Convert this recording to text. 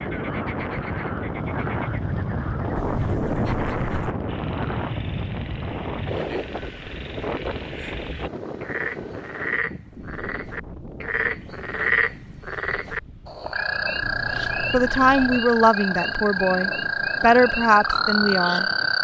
For the time we were loving that poor boy, better perhaps than we are.